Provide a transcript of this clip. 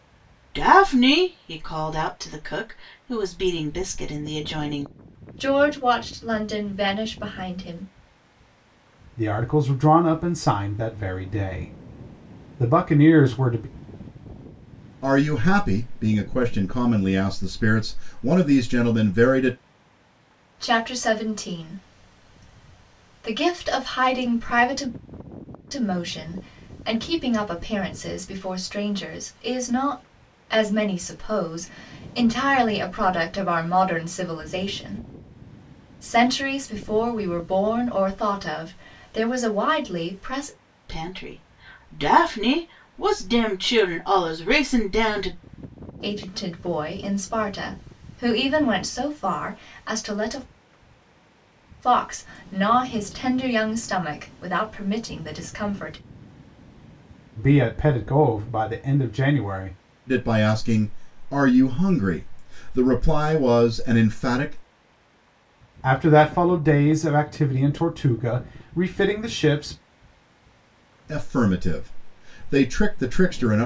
"Daphne!" he called out to the cook, who was beating biscuit in the adjoining room. George watched London vanish behind him. The articles were drawn up and signed that very day. The Buccaneers were to be... "Are you happy?" being a question commonly asked the spirits. One of these gentlemen varied it. Chapter 17. The gift of hiding private emotion and keeping up appearances before strangers is not, as many suppose, entirely a product of our modern civilization. Centuries before we were born or thought of, there was a widely present pantry. "Daphne, what's dem children allus racing down to?" agented boy in Sparta, who even went so far as to let a fox gnaw his tender young stomach without permitting the discomfort. Be at Petit Goave by the end of January. Did by asking, "Are you hungry?" The reply was an emphatic. After that followed days of activity in Tortuga, refitting the ships. Affirmative. They tricked the trickster enough